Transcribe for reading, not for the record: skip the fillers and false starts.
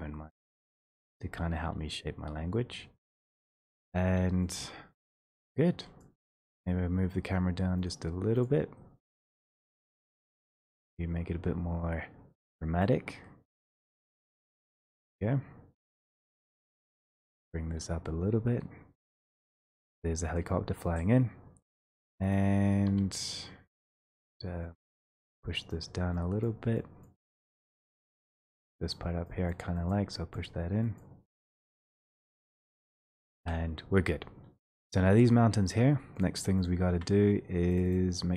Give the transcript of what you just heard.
in mind to kind of help me shape my language. And good. Maybe move the camera down just a little bit. You make it a bit more dramatic. Yeah. Bring this up a little bit. There's a helicopter flying in. And push this down a little bit. This part up here I kind of like, so I'll push that in. And we're good. So now these mountains here, next things we got to do is make